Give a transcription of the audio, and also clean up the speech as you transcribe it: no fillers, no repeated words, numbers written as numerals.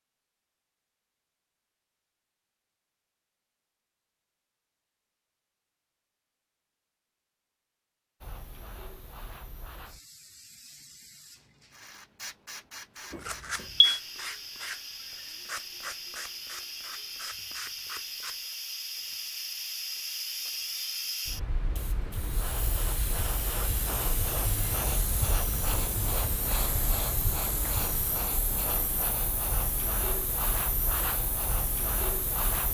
(no speech)